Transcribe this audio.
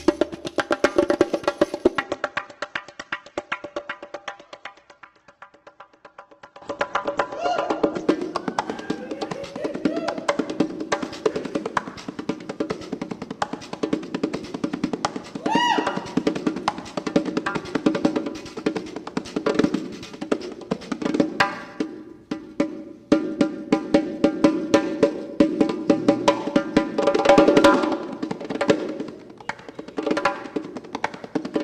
(no speech)